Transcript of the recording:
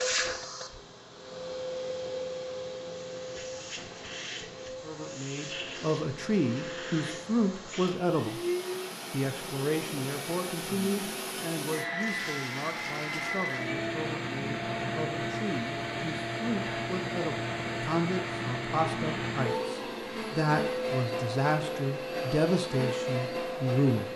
Made of a tree whose fruit was edible. The exploration therefore continued and was usefully marked by a discovery that Herbert made of a tree whose fruit was edible. Convicts on Prospect Heights. That was disaster, devastation, ruin.